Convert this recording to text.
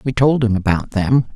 We told him about them.